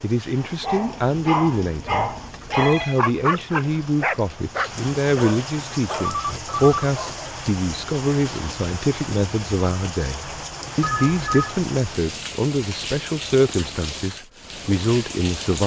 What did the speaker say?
It is interesting and illuminating to note how the ancient Hebrew prophets, in their religious teaching, forecast the discoveries and scientific methods of our day. These different methods, under the special circumstances, result in the survival